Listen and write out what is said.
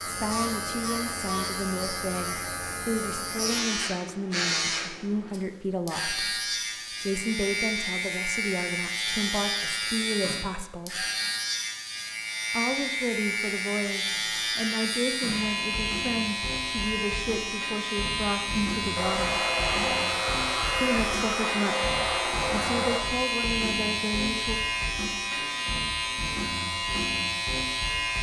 spying the 2 young sons of the North Band, who were supporting themselves in the moonlight a few hundred feet aloft. Jason bade them tell the rest of the Argonauts to embark as speedily as possible. All was ready for the voyage, and now Jason went with his friends to view the ship before she was brought into the water. They had suffered much, and so they told one another their mutual